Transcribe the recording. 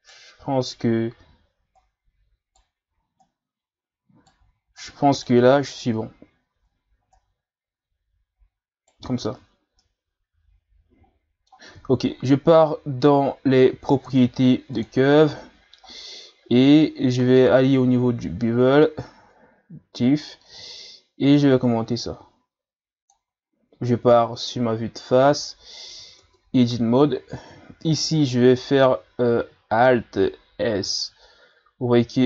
Je pense que là, je suis bon. Comme ça. Ok, je pars dans les propriétés de curve et je vais aller au niveau du bevel diff et je vais commenter ça. Je pars sur ma vue de face, edit mode. Ici, je vais faire Alt S. Vous voyez que